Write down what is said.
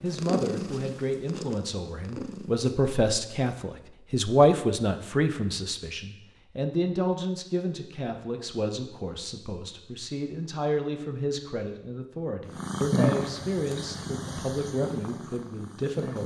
His mother, who had great influence over him, was a professed Catholic. His wife was not free from suspicion, and the indulgence given to Catholics was, of course, supposed to proceed entirely from his credit and authority. By experience, the public revenue could with difficulty